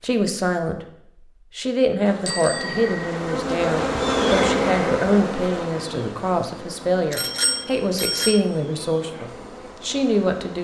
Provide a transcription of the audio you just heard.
She was silent. She didn't have the heart to hit him when he was down, though she had her own opinion as to the cause of his failure. Kate was exceedingly resourceful. She knew what to do